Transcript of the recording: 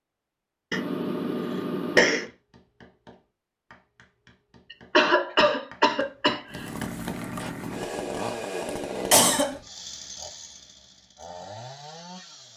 (no speech)